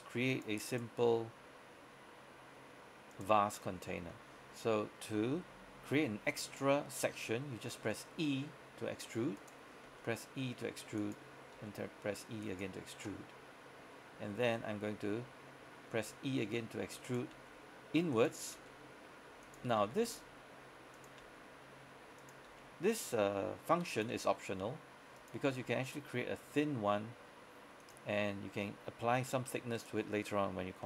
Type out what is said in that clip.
create a simple vase container. So to create an extra section, you just press E to extrude, press E to extrude, and press E again to extrude. And then I'm going to press E again to extrude inwards. Now this function is optional, because you can actually create a thin one and you can apply some thickness to it later on when you